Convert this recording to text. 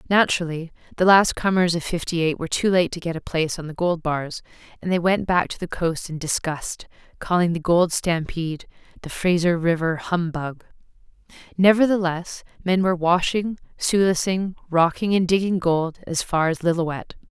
Naturally, the last comers of 58 were too late to get a place on the gold bars, and they went back to the coast in disgust, calling the gold stampede the Fraser River humbug. Nevertheless, men were washing, sluicing, rocking, and digging gold as far as Lillooet.